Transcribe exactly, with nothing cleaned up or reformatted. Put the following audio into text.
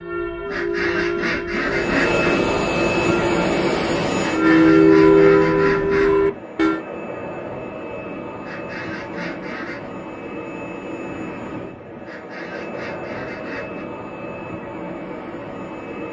(no speech)